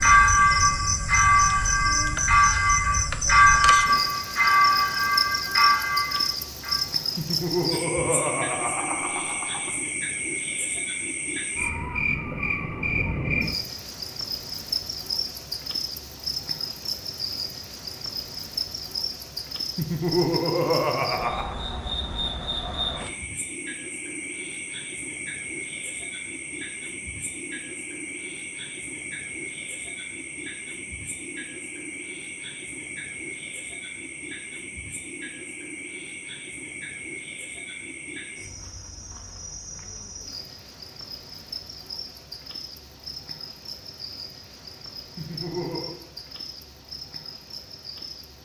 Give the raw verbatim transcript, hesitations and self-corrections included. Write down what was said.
(no speech)